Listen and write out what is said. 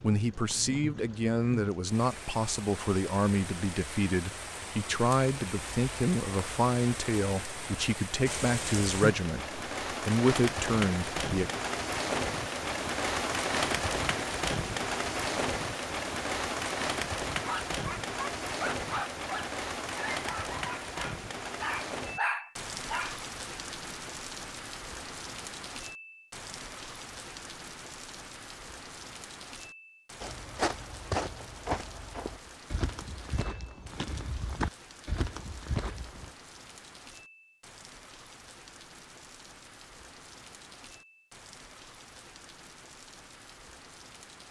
When he perceived again that it was not possible for the army to be defeated, he tried to bethink him of a fine tale which he could take back to his regiment, and with it turned the